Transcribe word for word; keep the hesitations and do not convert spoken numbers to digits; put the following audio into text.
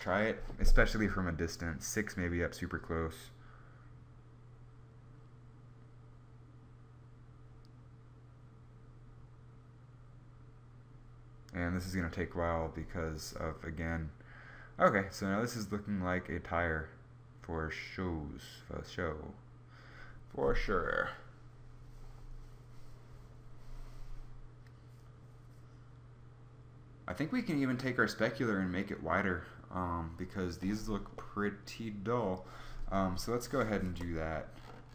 Try it, especially from a distance. Six maybe up super close. And this is going to take a while because of, again, okay, so now this is looking like a tire for shows, for show, for sure. I think we can even take our specular and make it wider um, because these look pretty dull. Um, so let's go ahead and do that.